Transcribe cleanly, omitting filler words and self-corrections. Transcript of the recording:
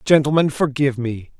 Gentlemen, forgive me.